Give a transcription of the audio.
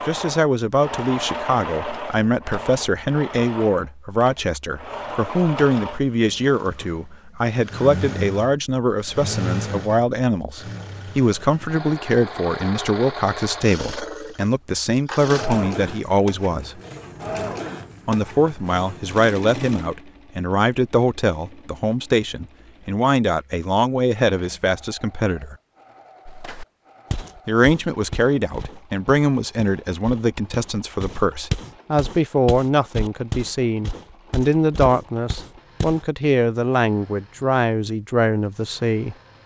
Just as I was about to leave Chicago, I met Professor Henry A. Ward, of Rochester, for whom during the previous year or two I had collected a large number of specimens of wild animals. He was comfortably cared for in Mr. Wilcox's stable, and looked the same clever pony that he always was. On the 4th mile his rider let him out, and arrived at the hotel, the home station, in Wyandotte a long way ahead of his fastest competitor. The arrangement was carried out, and Brigham was entered as one of the contestants for the purse. As before, nothing could be seen, and in the darkness one could hear the languid, drowsy drone of the sea.